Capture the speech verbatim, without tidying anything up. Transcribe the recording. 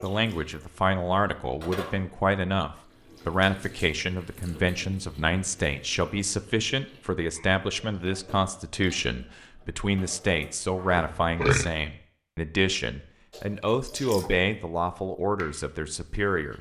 The language of the final article would have been quite enough. The ratification of the conventions of nine states shall be sufficient for the establishment of this Constitution between the states so ratifying the same. In addition, an oath to obey the lawful orders of their superiors